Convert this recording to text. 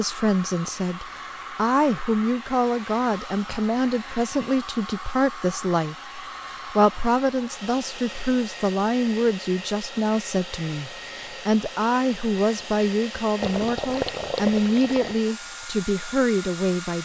his friends and said, "I, whom you call a god, am commanded presently to depart this life, while Providence thus reproves the lying words you just now said to me. And I, who was by you called immortal, am immediately to be hurried away by